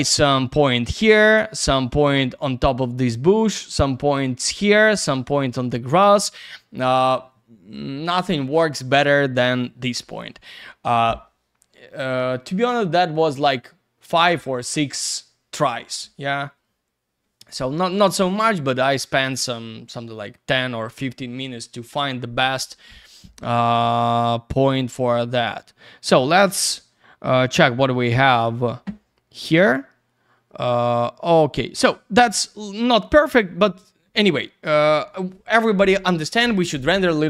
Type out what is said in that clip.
some point here, some point on top of this bush, some points here, some point on the grass. Nothing works better than this point. To be honest, that was like 5 or 6 tries, yeah. So not so much, but I spent something like 10 or 15 minutes to find the best point for that. So let's check what we have here. Okay, so that's not perfect, but anyway, everybody understand we should render a little